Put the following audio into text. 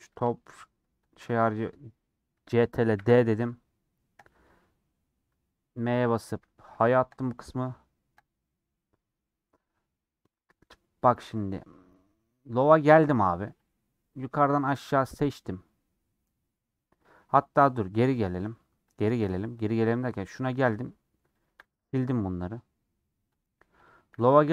Şu top şey harcı CTRL D dedim. M'ye basıp H'ya attım bu kısmı. Bak şimdi. Low'a geldim abi. Yukarıdan aşağı seçtim. Hatta dur geri gelelim. Geri gelelim. Geri gelelim derken şuna geldim. Sildim bunları. Low'a